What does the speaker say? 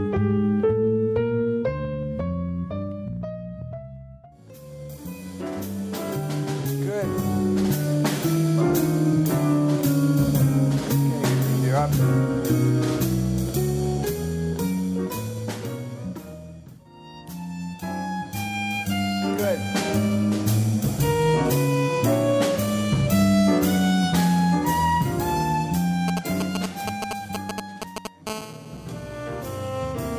(no speech)